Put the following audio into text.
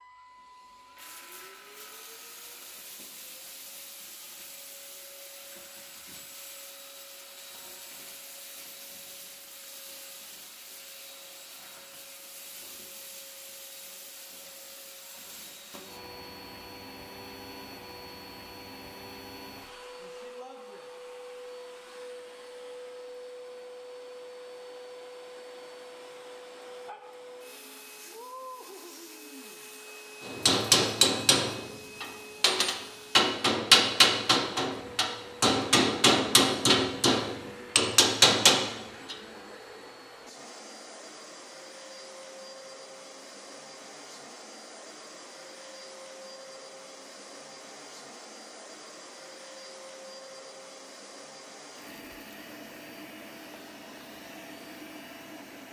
(no speech)